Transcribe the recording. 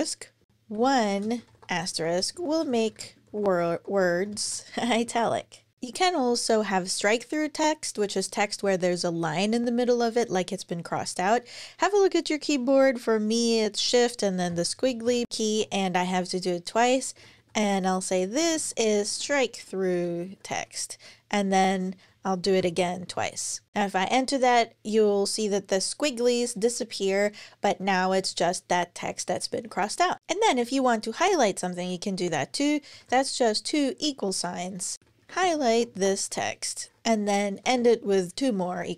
1 asterisk will make words italic. You can also have strike-through text, which is text where there's a line in the middle of it, like it's been crossed out. Have a look at your keyboard. For me, it's Shift and then the squiggly key, and I have to do it twice. And I'll say this is strike-through text, and then I'll do it again twice. Now, if I enter that, you'll see that the squigglies disappear, but now it's just that text that's been crossed out. And then if you want to highlight something, you can do that too. That's just 2 equal signs. Highlight this text and then end it with 2 more